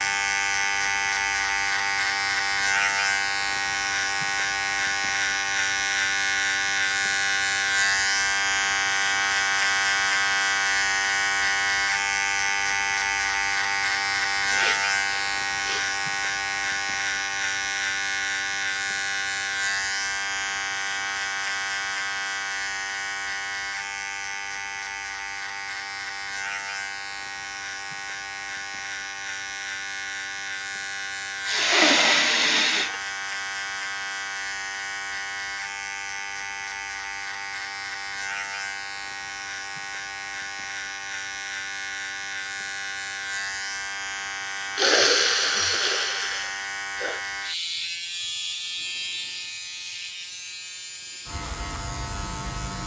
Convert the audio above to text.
(no speech)